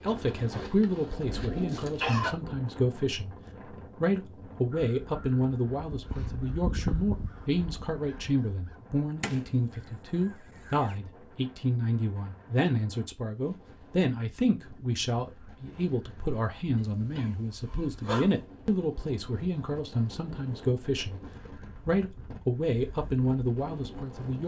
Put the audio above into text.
Elphick has a queer little place where he and Carlton sometimes go fishing, right away up in one of the wildest parts of the Yorkshire moor. James Cartwright Chamberlain, born 1852, died 1891. Then, answered Spargo, then I think we shall be able to put our hands on the man who is supposed to be in it. A little place where he and Carlton sometimes go fishing, right away up in one of the wildest parts of the Yorkshire